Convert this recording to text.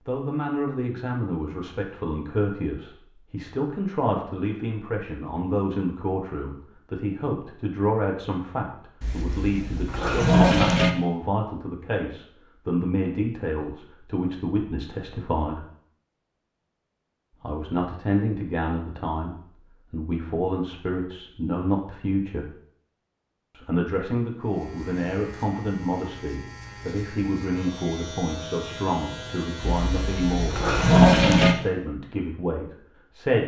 Though the manner of the examiner was respectful and courteous, he still contrived to leave the impression on those in the courtroom that he hoped to draw out some fact that would lead to the discovery of matters more vital to the case than the mere details to which the witness testified. I was not attending to Gan at the time, and we fallen spirits know not the future. And addressing the court with an air of confident modesty, that if he were bringing forward a point so strong to require nothing more than a statement to give it weight, said